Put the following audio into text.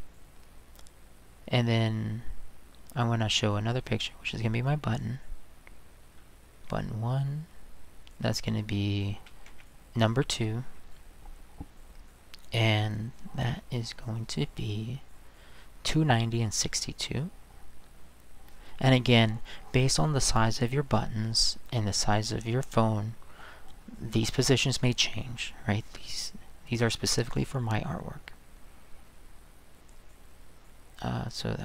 And then I'm going to show another picture, which is going to be my button. Button 1. That's going to be number 2. And that is going to be 290 and 62. And again, based on the size of your buttons and the size of your phone, these positions may change, right? These are specifically for my artwork. So